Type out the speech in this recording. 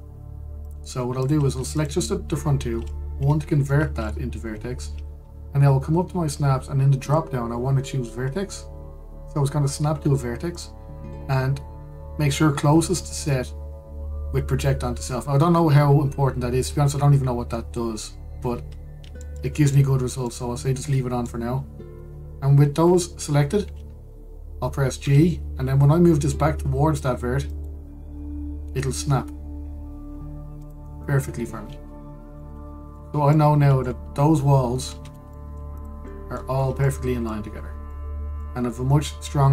So what I'll do is I'll select just the front two. I want to convert that into vertex, and I will come up to my snaps, and in the drop down I want to choose vertex. So it's going to snap to a vertex and make sure closest to set with project onto self. I don't know how important that is. To be honest, I don't even know what that does, but it gives me good results, so I'll say just leave it on for now. And with those selected, I'll press G, and then when I move this back towards that vert, it'll snap perfectly for me. So I know now that those walls are all perfectly in line together and have a much stronger